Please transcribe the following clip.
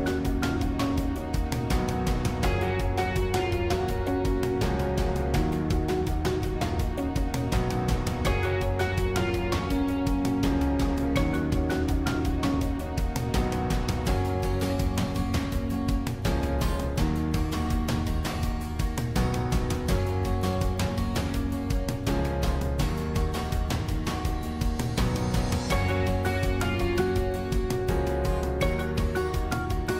(no speech)